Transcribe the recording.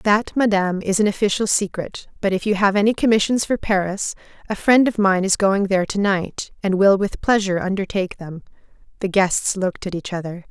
That, madame, is an official secret, but if you have any commissions for Paris, a friend of mine is going there tonight, and will with pleasure undertake them." The guests looked at each other.